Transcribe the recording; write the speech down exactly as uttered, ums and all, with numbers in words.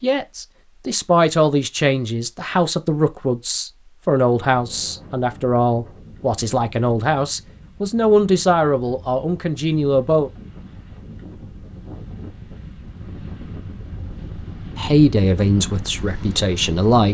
Yet, despite all these changes, the house of the Rookwoods, for an old house, and after all, what is like an old house, was no undesirable or uncongenial abode. Heyday of Ainsworth's reputation alike